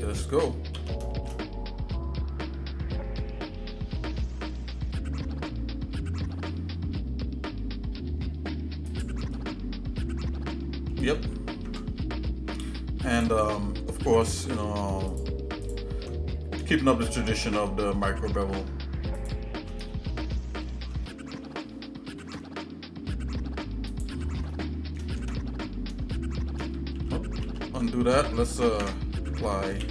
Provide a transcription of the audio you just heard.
Let's go. Yep. And of course, you know, keeping up the tradition of the micro bevel. Undo that. Let's apply